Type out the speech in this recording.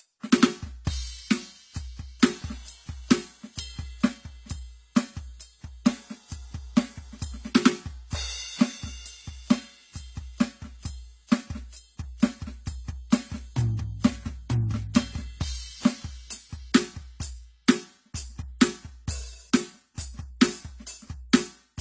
(no speech)